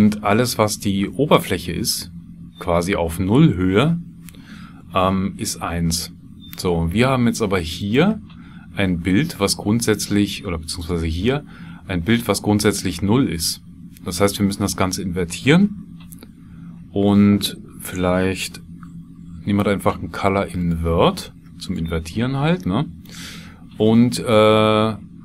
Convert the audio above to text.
Und alles, was die Oberfläche ist, quasi auf 0 Höhe, ist 1. So, wir haben jetzt aber hier ein Bild, was grundsätzlich, oder beziehungsweise hier, ein Bild, was grundsätzlich 0 ist. Das heißt, wir müssen das Ganze invertieren und vielleicht nehmen wir da einfach ein Color Invert zum Invertieren halt, ne? Und